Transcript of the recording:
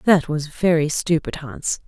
That was very stupid, Hans.